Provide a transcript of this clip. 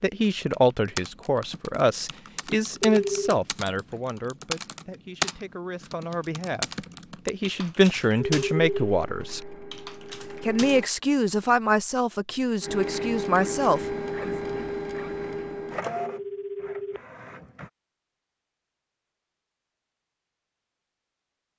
That he should alter his course for us is in itself matter for wonder, but that he should take a risk on our behalf, that he should venture into Jamaica waters, can me excuse if I myself accuse to excuse myself.